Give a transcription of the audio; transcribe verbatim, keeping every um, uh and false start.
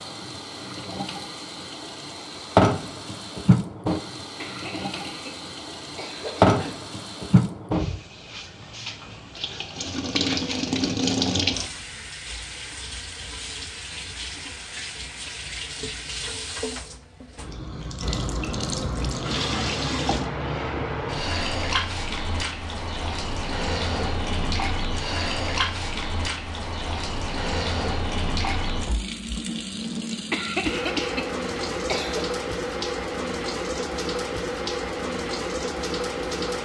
(no speech)